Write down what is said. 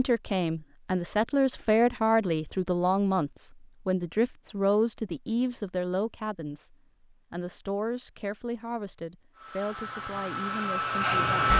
Winter came, and the settlers fared hardly through the long months, when the drifts rose to the eaves of their low cabins, and the stores, carefully harvested, failed to supply even their simple wants.